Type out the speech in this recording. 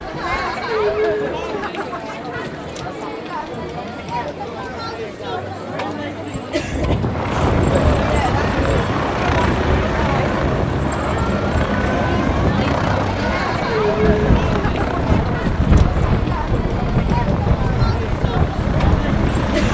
(no speech)